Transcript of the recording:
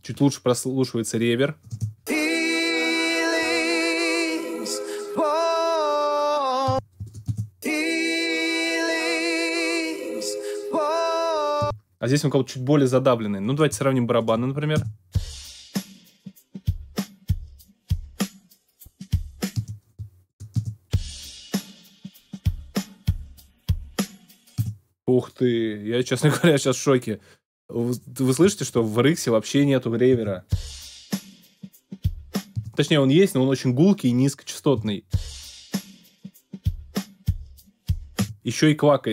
Чуть лучше прослушивается ревер. А здесь он как будто чуть более задавленный. Ну, давайте сравним барабаны, например. Ух ты, я, честно говоря, сейчас в шоке. Вы слышите, что в RX вообще нету ревера? Точнее, он есть, но он очень гулкий и низкочастотный. Еще и квакает.